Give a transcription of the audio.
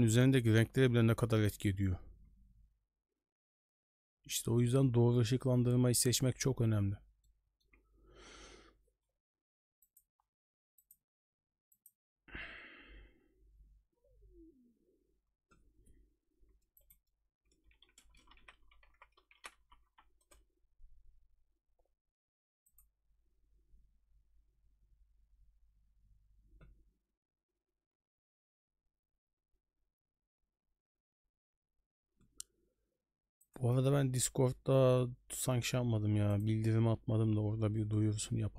Üzerindeki renklere bile ne kadar etki ediyor. İşte o yüzden doğru ışıklandırmayı seçmek çok önemli. Bu arada ben Discord'da sanki şey yapmadım ya, bildirimi atmadım da orada bir duyurusunu yapalım.